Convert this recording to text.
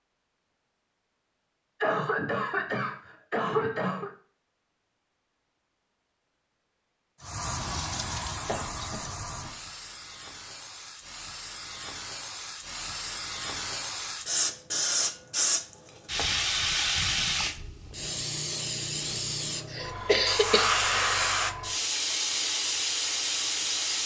(no speech)